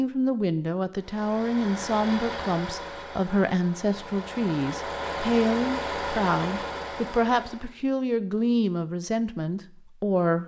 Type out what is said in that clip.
from the window at the towering and sombre clumps of her ancestral trees, pale, proud, with perhaps a peculiar gleam of resentment, or